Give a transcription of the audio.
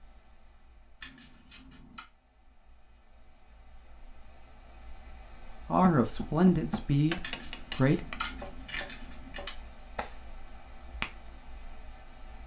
R of splendid speed, great.